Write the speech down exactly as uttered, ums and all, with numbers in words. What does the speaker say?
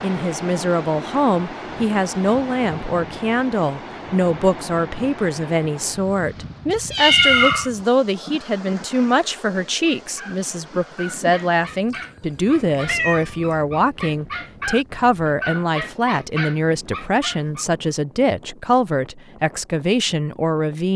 In his miserable home, he has no lamp or candle, no books or papers of any sort. Miss Esther looks as though the heat had been too much for her cheeks, Missus Brookley said, laughing. To do this, or if you are walking, take cover and lie flat in the nearest depression, such as a ditch, culvert, excavation, or ravine.